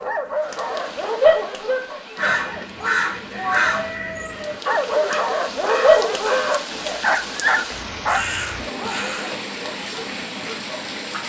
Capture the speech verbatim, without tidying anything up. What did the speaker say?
(no speech)